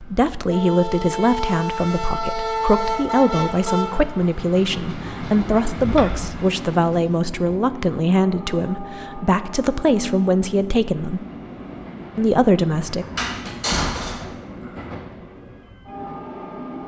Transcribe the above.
Deftly he lifted his left hand from the pocket, crooked the elbow by some quick manipulation, and thrust the books, which the valet most reluctantly handed to him, back to the place from whence he had taken them. The other domestic